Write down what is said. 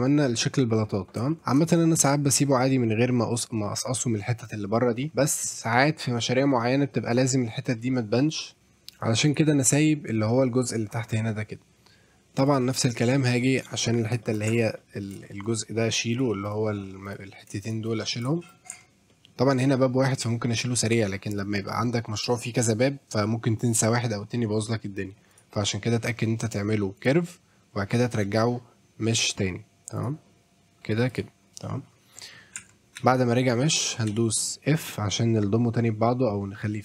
عملنا الشكل البلاطات. تمام. عامه انا ساعات بسيبه عادي من غير ما اقصقصه من الحتت اللي بره دي، بس ساعات في مشاريع معينه بتبقى لازم الحتت دي ما تبانش، علشان كده انا سايب اللي هو الجزء اللي تحت هنا ده كده. طبعا نفس الكلام هاجي عشان الحته اللي هي الجزء ده اشيله، اللي هو الحتتين دول اشيلهم. طبعا هنا باب واحد فممكن اشيله سريع، لكن لما يبقى عندك مشروع فيه كذا باب فممكن تنسى واحد او اتنين يبوظ لك الدنيا، فعشان كده اتاكد ان انت تعمله كيرف وبعد كده ترجعه مش تاني. تمام كده كده. تمام. بعد ما رجع مش هندوس اف عشان نلضمه تاني ببعضه او نخلي